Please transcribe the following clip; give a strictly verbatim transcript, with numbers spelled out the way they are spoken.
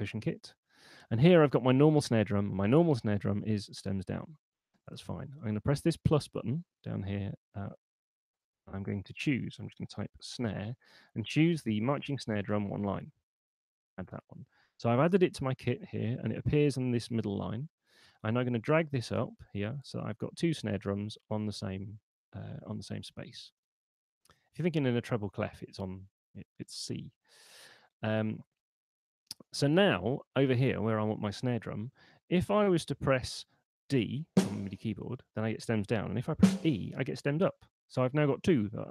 percussion kit. And here I've got my normal snare drum. My normal snare drum is stems down. That's fine. I'm going to press this plus button down here. Uh, I'm going to choose, I'm just going to type snare and choose the marching snare drum one line. Add that one. So I've added it to my kit here, and it appears on this middle line. I'm now going to drag this up here, so I've got two snare drums on the same uh, on the same space. If you're thinking in a treble clef, it's on it, it's C. Um, so now over here, where I want my snare drum, if I was to press D on the MIDI keyboard, then I get stems down, and if I press E, I get stemmed up. So I've now got two that